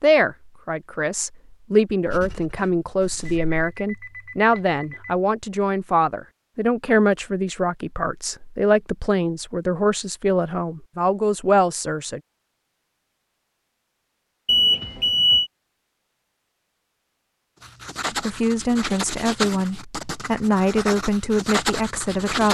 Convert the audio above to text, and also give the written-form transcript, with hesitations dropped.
"There!" cried Chris, leaping to earth and coming close to the American. "Now then, I want to join Father. They don't care much for these rocky parts. They like the plains, where their horses feel at home." "All goes well, sir," said refused entrance to everyone. At night it opened to admit the exit of a traveler.